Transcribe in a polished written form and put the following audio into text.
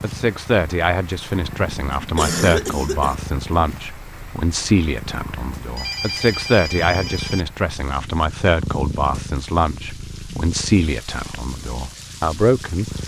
At 6:30, I had just finished dressing after my third cold bath since lunch, when Celia tapped on the door. At 6:30, I had just finished dressing after my third cold bath since lunch, when Celia tapped on the door. How broken